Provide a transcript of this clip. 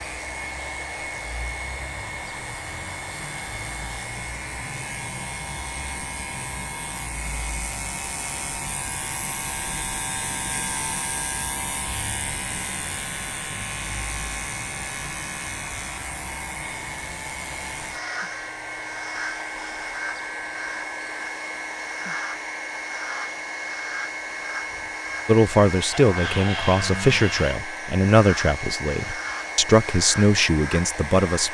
A little farther still, they came across a fisher trail, and another trap was laid. He struck his snowshoe against the butt of a